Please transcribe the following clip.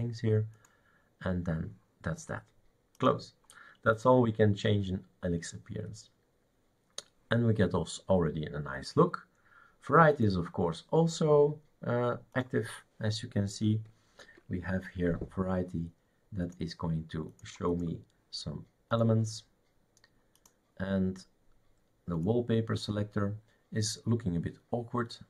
things here, and then that's that. Close. That's all we can change in Elix appearance. And we get also already a nice look. Variety is of course also active. As you can see, we have here variety that is going to show me some elements, and the wallpaper selector is looking a bit awkward